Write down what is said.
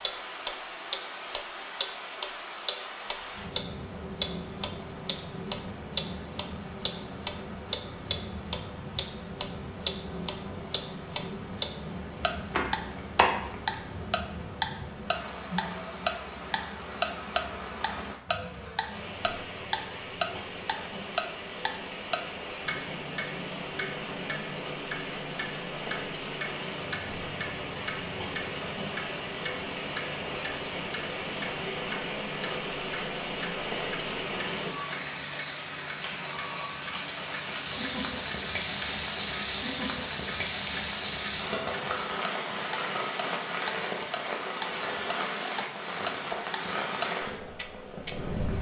(no speech)